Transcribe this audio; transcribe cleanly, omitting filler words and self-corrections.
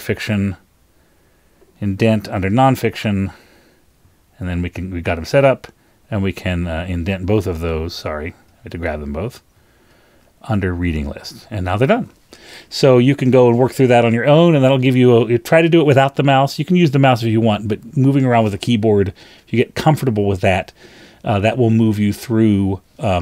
fiction, indent under nonfiction, and then we got them set up, and we can indent both of those. Sorry, I had to grab them both under reading list, and now they're done. So you can go and work through that on your own, and that'll give you try to do it without the mouse. You can use the mouse if you want, but moving around with a keyboard, if you get comfortable with that, that will move you through